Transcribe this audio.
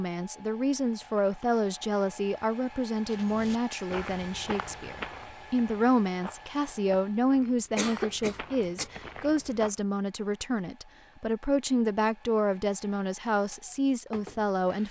romance, the reasons for Othello's jealousy are represented more naturally than in Shakespeare. In the romance, Cassio, knowing whose the handkerchief is, goes to Desdemona to return it, but approaching the back door of Desdemona's house, sees Othello and